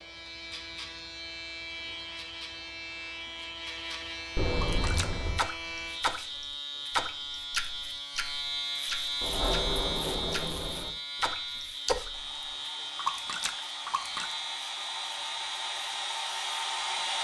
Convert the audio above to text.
(no speech)